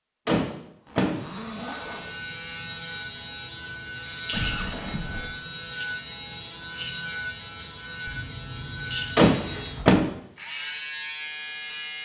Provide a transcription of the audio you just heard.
(no speech)